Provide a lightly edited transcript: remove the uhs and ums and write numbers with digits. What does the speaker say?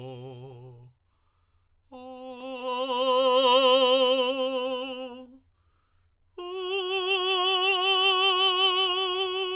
(no speech)